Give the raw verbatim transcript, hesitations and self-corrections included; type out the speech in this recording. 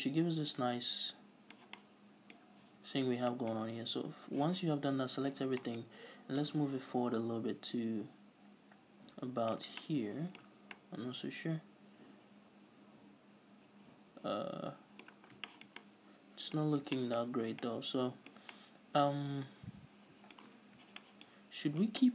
should give us this nice thing we have going on here. So if, once you have done that, select everything and let's move it forward a little bit to about here. I'm not so sure. Uh, it's not looking that great though. So um, should we keep